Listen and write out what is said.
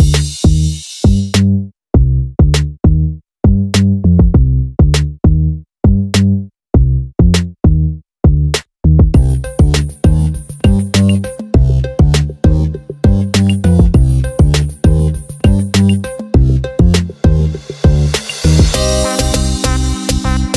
(no speech)